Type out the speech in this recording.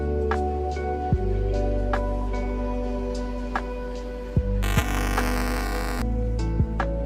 (no speech)